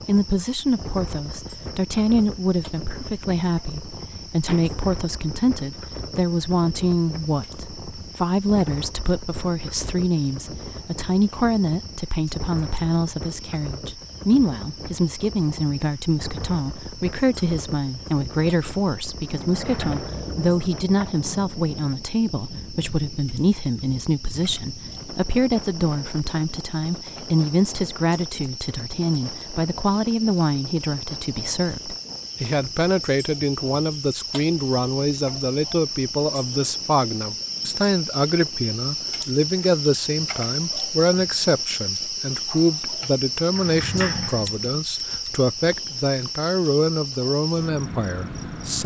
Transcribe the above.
In the position of Porthos, D'Artagnan would have been perfectly happy, and to make Porthos contented there was wanting what? 5 letters to put before his 3 names, a tiny coronet to paint upon the panels of his carriage. Meanwhile, his misgivings in regard to Mousqueton recurred to his mind, and with greater force, because Mousqueton, though he did not himself wait on the table, which would have been beneath him in his new position, appeared at the door from time to time and evinced his gratitude to D'Artagnan by the quality of the wine he directed to be served. He had penetrated into one of the screened runways of the little people of the sphagnum. Augusta and Agrippina, living at the same time, were an exception, and proved the determination of Providence to effect the entire ruin of the Roman Empire.